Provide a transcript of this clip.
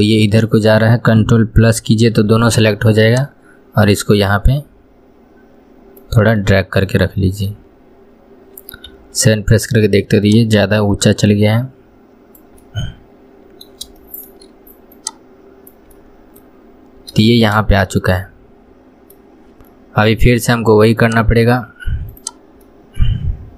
ये इधर को जा रहा है, कंट्रोल प्लस कीजिए तो दोनों सेलेक्ट हो जाएगा और इसको यहाँ पे थोड़ा ड्रैग करके रख लीजिए। 7 प्रेस करके देखते रहिए, ज़्यादा ऊंचा चल गया है। तो ये यहाँ पे आ चुका है। अभी फिर से हमको वही करना पड़ेगा।